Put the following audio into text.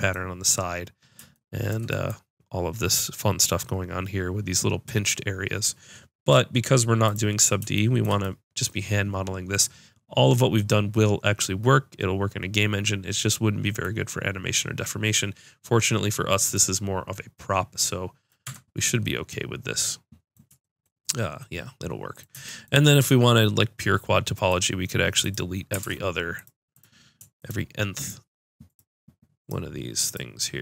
pattern on the side, and all of this fun stuff going on here with these little pinched areas. But because we're not doing sub D, we want to just be hand modeling this. All of what we've done will actually work. It'll work in a game engine. It just wouldn't be very good for animation or deformation. Fortunately for us, this is more of a prop, so we should be okay with this. Yeah, it'll work. And then if we wanted like pure quad topology, we could actually delete every nth one of these things here.